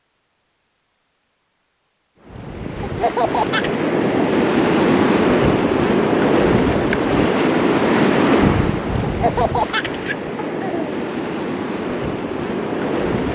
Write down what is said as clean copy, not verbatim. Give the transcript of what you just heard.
(no speech)